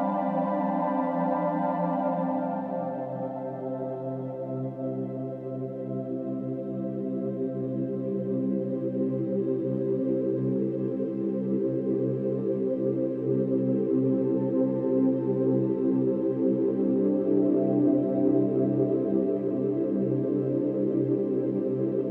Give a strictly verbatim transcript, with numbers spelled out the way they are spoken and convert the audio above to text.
(no speech)